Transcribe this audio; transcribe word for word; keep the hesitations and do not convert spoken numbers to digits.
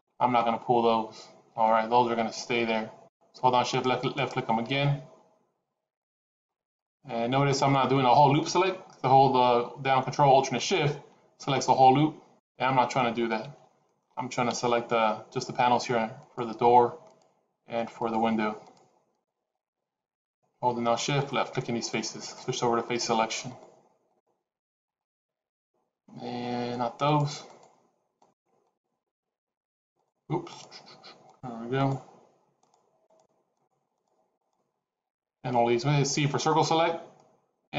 I'm not going to pull those. All right, those are going to stay there. So hold on, shift left, left click them again. And notice I'm not doing a whole loop select. To hold the down control alternate shift selects the whole loop. And I'm not trying to do that. I'm trying to select the, just the panels here for the door and for the window. Holding now shift, left clicking these faces. Switch over to face selection. And not those. Oops. There we go. And all these, C for circle select.